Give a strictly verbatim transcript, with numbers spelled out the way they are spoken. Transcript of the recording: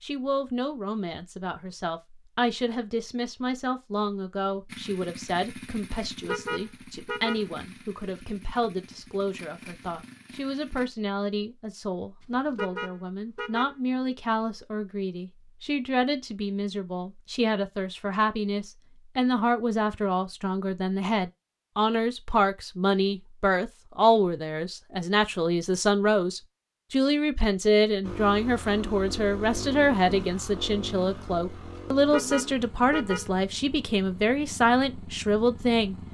She wove no romance about herself. "I should have dismissed myself long ago," she would have said, tempestuously, to anyone who could have compelled the disclosure of her thought. She was a personality, a soul, not a vulgar woman, not merely callous or greedy. She dreaded to be miserable. She had a thirst for happiness, and the heart was after all stronger than the head. Honors, parks, money, birth, all were theirs, as naturally as the sun rose. Julie repented, and drawing her friend towards her, rested her head against the chinchilla cloak. Her little sister departed this life. She became a very silent, shriveled thing.